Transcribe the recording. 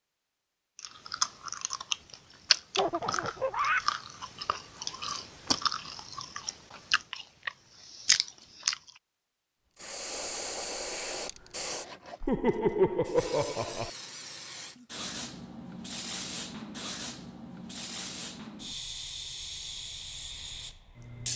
(no speech)